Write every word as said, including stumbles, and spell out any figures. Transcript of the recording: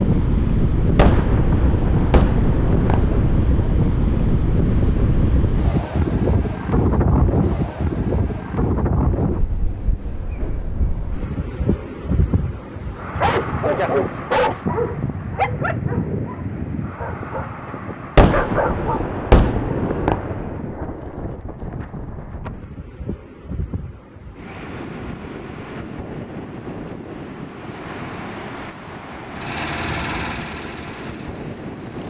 (no speech)